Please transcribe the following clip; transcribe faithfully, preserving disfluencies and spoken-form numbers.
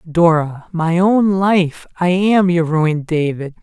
Dora, my own life, I am your ruined David.